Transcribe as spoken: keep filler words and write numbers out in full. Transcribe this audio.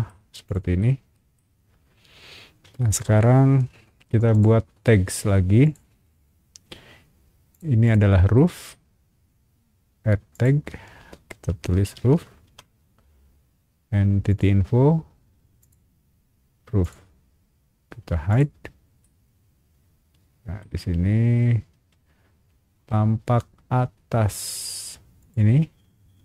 seperti ini. Nah, sekarang kita buat tags lagi. Ini adalah roof. Add tag. Kita tulis roof. Entity info. Roof. Kita hide. Nah, di sini tampak atas ini.